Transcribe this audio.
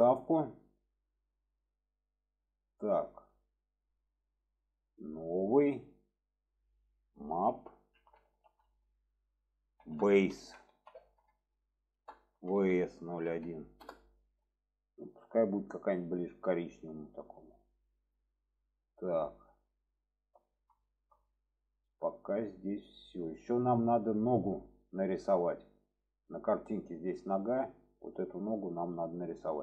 ставку. Так. Новый. Map. Base. VS01. Пускай будет какая-нибудь ближе к коричневому такому. Так. Пока здесь все. Еще нам надо ногу нарисовать. На картинке здесь нога. Вот эту ногу нам надо нарисовать.